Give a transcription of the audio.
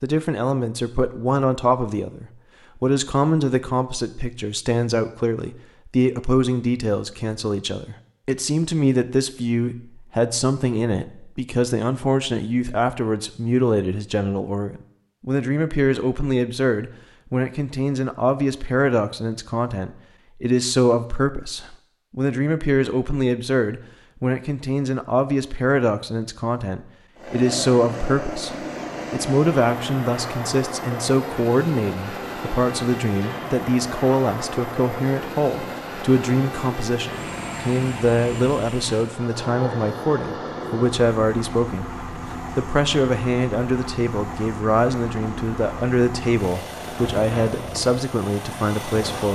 The different elements are put one on top of the other. What is common to the composite picture stands out clearly. The opposing details cancel each other. It seemed to me that this view had something in it, because the unfortunate youth afterwards mutilated his genital organ. When the dream appears openly absurd, when it contains an obvious paradox in its content, it is so of purpose. When the dream appears openly absurd, when it contains an obvious paradox in its content, it is so of purpose. Its mode of action thus consists in so coordinating the parts of the dream that these coalesce to a coherent whole, to a dream composition. Came the little episode from the time of my courting, of which I have already spoken. The pressure of a hand under the table gave rise in the dream to the under the table, which I had subsequently to find a place for